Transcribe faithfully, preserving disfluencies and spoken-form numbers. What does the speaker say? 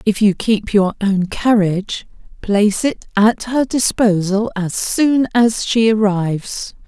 If you keep your own carriage, place it at her disposal as soon as she arrives.